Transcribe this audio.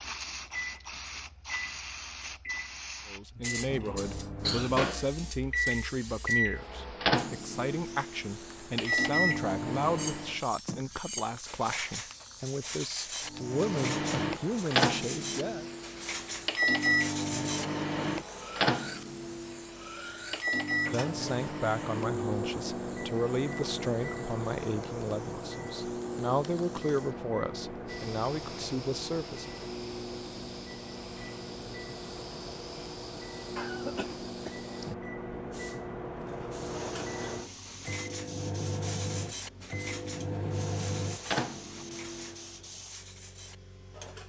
In the neighborhood was about 17th century buccaneers, exciting action, and a soundtrack loud with shots and cutlass clashing. And with this woman, a human shape, yeah. Then sank back on my haunches to relieve the strain upon my aching leg muscles. Now they were clear before us, and now we could see the surface of them.